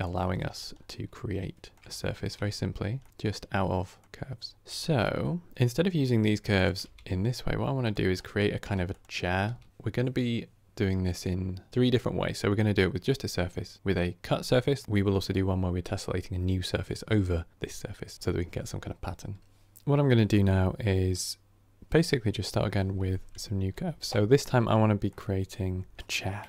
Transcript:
allowing us to create a surface very simply, just out of curves. So instead of using these curves in this way, what I want to do is create a kind of a chair. We're going to be doing this in 3 different ways. So we're going to do it with just a surface, with a cut surface. We will also do one where we're tessellating a new surface over this surface so that we can get some kind of pattern. What I'm going to do now is basically just start again with some new curves. So this time I want to be creating a chair.